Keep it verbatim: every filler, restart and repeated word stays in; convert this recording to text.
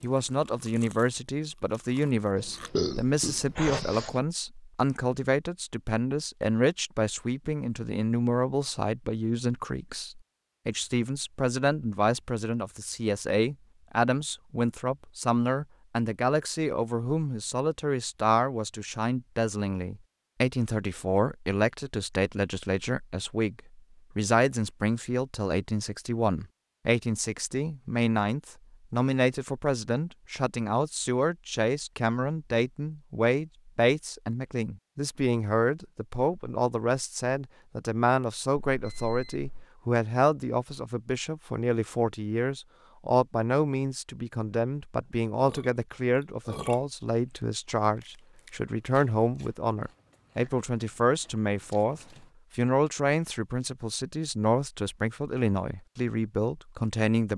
He was not of the universities, but of the universe, the Mississippi of eloquence, uncultivated, stupendous, enriched by sweeping into the innumerable side bayous and creeks. H. Stevens, President and Vice President of the C S A, Adams, Winthrop, Sumner, and the galaxy over whom his solitary star was to shine dazzlingly. eighteen thirty-four, elected to state legislature as Whig. Resides in Springfield till eighteen sixty-one. eighteen sixty, May ninth, nominated for president, shutting out Seward, Chase, Cameron, Dayton, Wade, Bates, and McLean. This being heard, the Pope and all the rest said that a man of so great authority, who had held the office of a bishop for nearly forty years, ought by no means to be condemned, but being altogether cleared of the faults laid to his charge, should return home with honor. April twenty-first to May fourth, funeral train through principal cities north to Springfield, Illinois, rebuilt, containing the